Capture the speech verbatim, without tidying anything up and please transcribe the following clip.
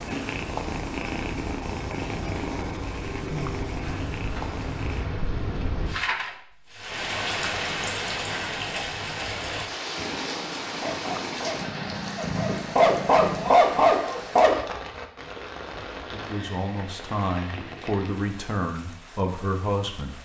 It was almost time for the return of her husband.